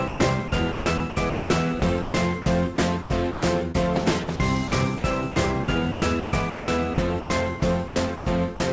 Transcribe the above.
(no speech)